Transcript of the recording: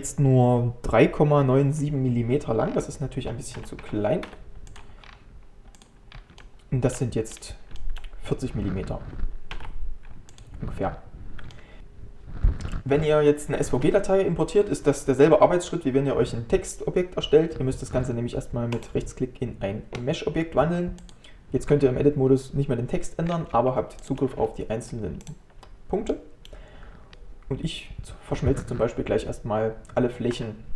Jetzt nur 3,97 mm lang, das ist natürlich ein bisschen zu klein. Und das sind jetzt 40 mm ungefähr. Wenn ihr jetzt eine SVG-Datei importiert, ist das derselbe Arbeitsschritt, wie wenn ihr euch ein Textobjekt erstellt. Ihr müsst das Ganze nämlich erstmal mit Rechtsklick in ein Mesh-Objekt wandeln. Jetzt könnt ihr im Edit-Modus nicht mehr den Text ändern, aber habt Zugriff auf die einzelnen Punkte. Und ich verschmelze zum Beispiel gleich erstmal alle Flächen